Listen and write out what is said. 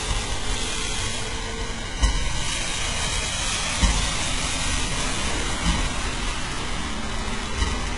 (no speech)